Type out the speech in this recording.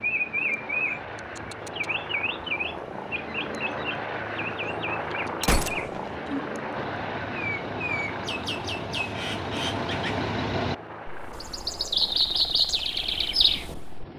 (no speech)